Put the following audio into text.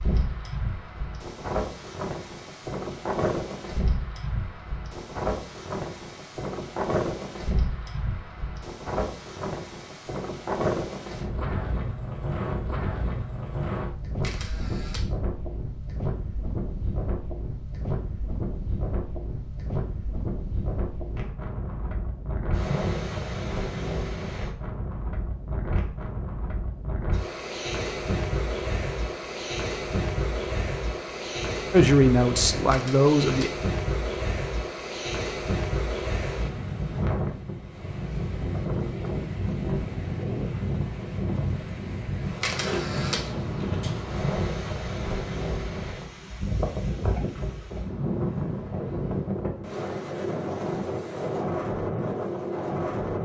Treasury notes like those of the